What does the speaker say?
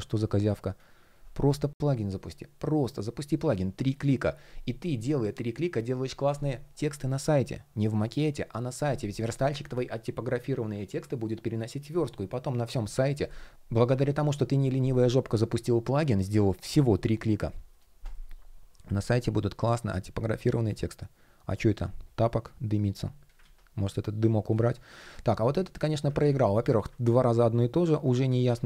Что за козявка? Просто плагин запусти. Просто запусти плагин. 3 клика. И ты, делая 3 клика, делаешь классные тексты на сайте. Не в макете, а на сайте. Ведь верстальщик твои оттипографированные тексты будет переносить в верстку. И потом на всем сайте, благодаря тому, что ты не ленивая жопка запустил плагин, сделав всего 3 клика, на сайте будут классно оттипографированные тексты. А что это? Тапок дымится. Может, этот дымок убрать? Так, а вот этот, конечно, проиграл. Во-первых, 2 раза одно и то же, уже не ясно.